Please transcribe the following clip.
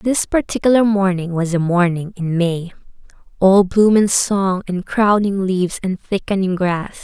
This particular morning was a morning in May, all bloom and song and crowding leaves and thickening grass.